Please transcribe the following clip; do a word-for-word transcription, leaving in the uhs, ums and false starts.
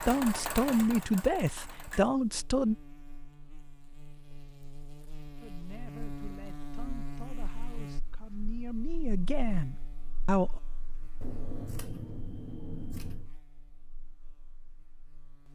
Don't stone me to death! Don't stone... But never to let Tom Totherhouse come near me again! How...